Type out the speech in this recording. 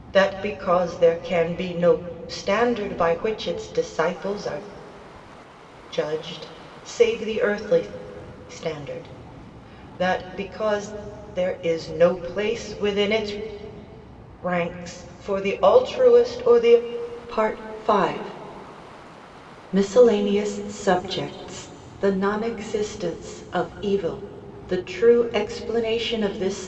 that because there can be no standard by which its disciples are judged save the earthly standard, that because there is no place within its ranks for the altruist or the Part 5. Miscellaneous subjects. The non-existence of evil. The true explanation of this